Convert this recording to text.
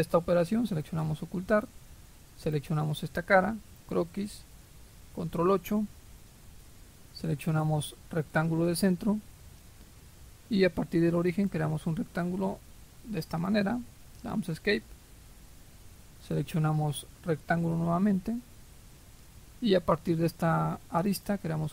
esta operación, seleccionamos ocultar, seleccionamos esta cara, croquis, control 8, seleccionamos rectángulo de centro y a partir del origen creamos un rectángulo de esta manera, damos escape, seleccionamos rectángulo nuevamente y a partir de esta arista creamos